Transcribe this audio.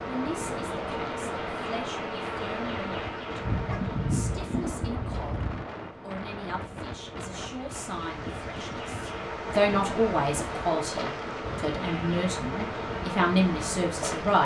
When this is the case, flesh will be firmly removed. Stiffness in a cod or in any other fish is a sure sign of freshness, though not always of quality. And Merton, if our memory serves us right,